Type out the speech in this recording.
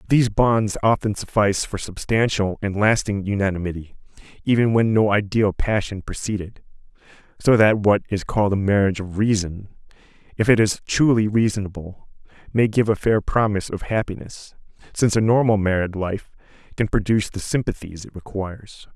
These bonds often suffice for substantial and lasting unanimity, even when no ideal passion preceded, so that what is called a marriage of reason, if it is truly reasonable, may give a fair promise of happiness, since a normal married life can produce the sympathies it requires.